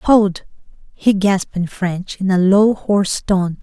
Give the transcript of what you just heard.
Hold, he gasped in French in a low, hoarse tone.